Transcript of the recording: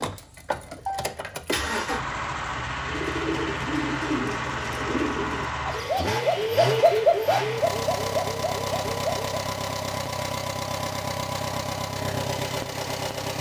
(no speech)